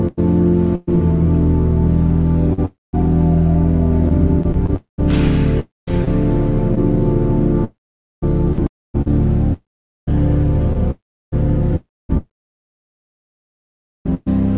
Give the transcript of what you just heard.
(no speech)